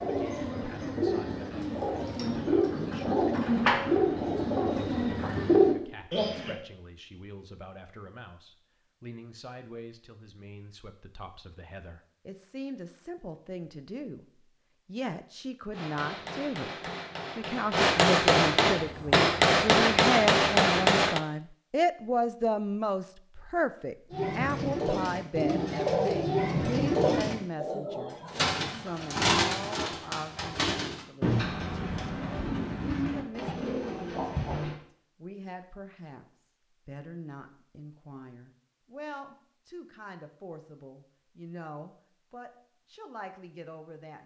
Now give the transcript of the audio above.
Stretchingly she wheels about after a mouse, leaning sideways till his mane swept the tops of the heather. It seemed a simple thing to do, yet she could not do it. The Countess looked at him critically, with her head on one side. It was the most perfect apple pie bed ever made. Please send messenger to summon all our solutions. We had perhaps better not inquire. Well, too kind of forcible, you know, but she'll likely get over that